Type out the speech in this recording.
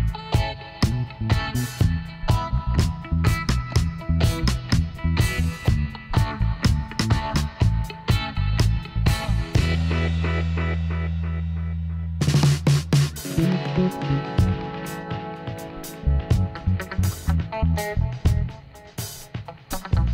(no speech)